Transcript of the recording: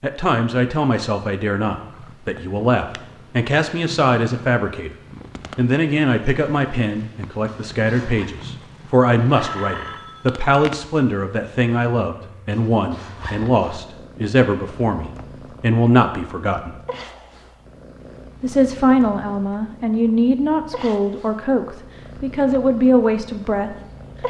At times I tell myself I dare not, that you will laugh, and cast me aside as a fabricator. And then again I pick up my pen and collect the scattered pages, for I must write it. The pallid splendor of that thing I loved, and won, and lost, is ever before me, and will not be forgotten. This is final, Alma, and you need not scold or coax, because it would be a waste of breath.